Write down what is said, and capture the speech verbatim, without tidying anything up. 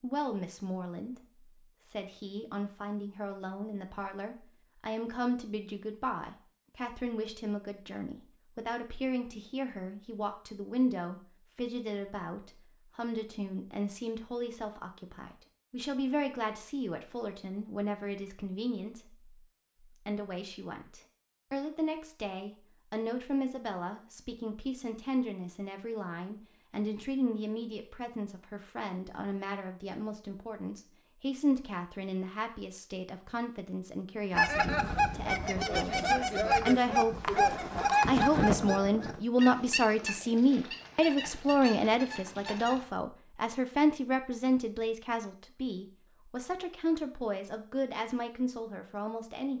"Well, Miss Moreland," said he, on finding her alone in the parlour, "I am come to bid you good by." Catherine wished him a good journey. Without appearing to hear her, he walked to the window, fidgeted about, hummed a tune, and seemed wholly self occupied. "We shall be very glad to see you at Fullerton, whenever it is convenient." And away she went. Early the next day, a note from Isabella, speaking peace and tenderness in every line, and entreating the immediate presence of her friend on a matter of the utmost importance, hastened Catherine, in the happiest state of confidence and curiosity, to Edgar's Building. "And I hope, I hope, Miss Moreland, you will not be sorry to see me." Tired of exploring an edifice like Udolpho, as her fancy represented Blaize Castle to be, was such a counterpoise of good as might console her for almost anything.